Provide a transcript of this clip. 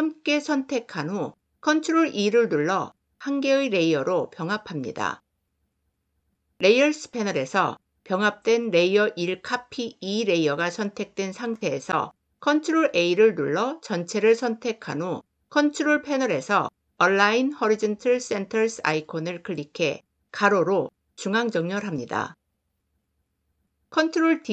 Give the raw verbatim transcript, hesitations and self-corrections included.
함께 선택한 후 컨트롤 E를 눌러 한 개의 레이어로 병합합니다. 레이어스 패널에서 병합된 레이어 일 카피 이 레이어가 선택된 상태에서 컨트롤 A를 눌러 전체를 선택한 후 컨트롤 패널에서 Align Horizontal Centers 아이콘을 클릭해 가로로 중앙 정렬합니다. 컨트롤